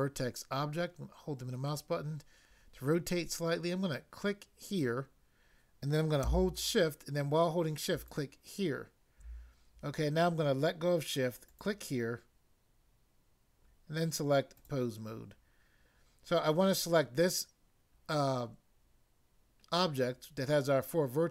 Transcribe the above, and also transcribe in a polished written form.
vertex object. I'm holding the mouse button to rotate slightly. I'm going to click here, and then I'm going to hold shift, and then while holding shift, click here. Okay, now I'm going to let go of shift, click here, and then select pose mode. So I want to select this object that has our 4